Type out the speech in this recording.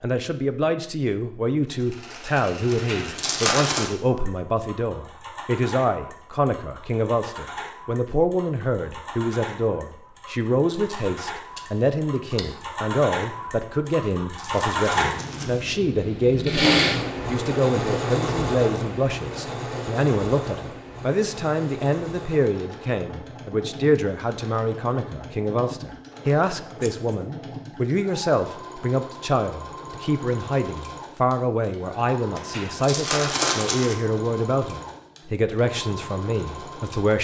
and I should be obliged to you were you to tell who it is that wants me to open my bothy door. It is I, Connachar, King of Ulster. When the poor woman heard who was at the door, she rose with haste, and let in the king, and all that could get in of his retinue. Now she that he gazed upon used to go into a crimson blaze of blushes when anyone looked at her. By this time the end of the period came at which Deirdre had to marry Connachar, King of Ulster. He asked this woman, "Will you yourself bring up the child to keep her in hiding, far away, where I will not see a sight of her, nor ear hear a word about her?" He got directions from me as to where